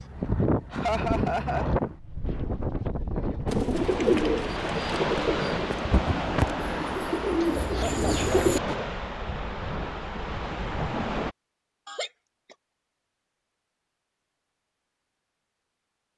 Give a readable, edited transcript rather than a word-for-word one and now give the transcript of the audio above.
(no speech)